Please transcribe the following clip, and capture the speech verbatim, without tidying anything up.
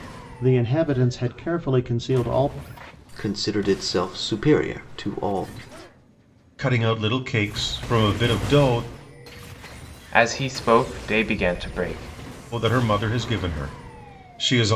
The inhabitants had carefully concealed all, considered itself superior to all, cutting out little cakes from a bit of dough. As he spoke, day began to break. That her mother has given her. She is